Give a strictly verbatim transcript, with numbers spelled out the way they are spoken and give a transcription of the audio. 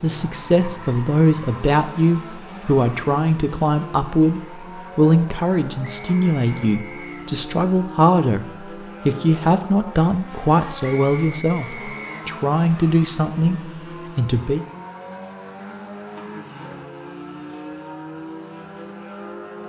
The success of those about you who are trying to climb upward will encourage and stimulate you to struggle harder if you have not done quite so well yourself, trying to do something and to beat